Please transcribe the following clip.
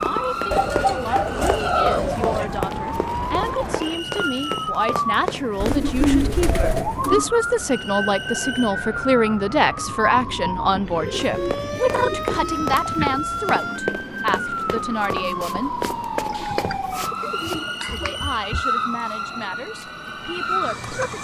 I think your wife really is your daughter, and it seems to me quite natural that you should keep her. This was the signal like the signal for clearing the decks for action on board ship. Without cutting that man's throat? Asked the Thenardier woman. The way I should have managed matters. People are perfectly